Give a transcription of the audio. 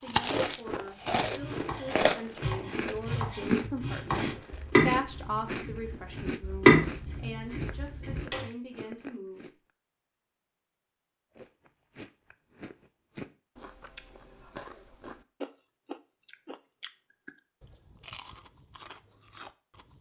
The young porter filled his entry at the door of Jane's compartment, dashed off to the refreshment room, and, just as the train began to move,